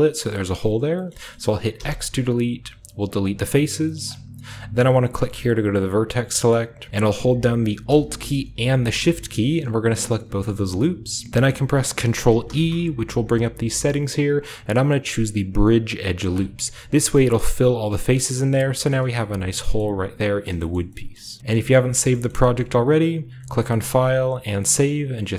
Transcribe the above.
it so there's a hole there. So I'll hit X to delete. We'll delete the faces. Then I want to click here to go to the vertex select, and I'll hold down the Alt key and the Shift key, and we're going to select both of those loops. Then I can press Ctrl E, which will bring up these settings here, and I'm going to choose the bridge edge loops. This way it'll fill all the faces in there, so now we have a nice hole right there in the wood piece. And if you haven't saved the project already, click on File and Save, and just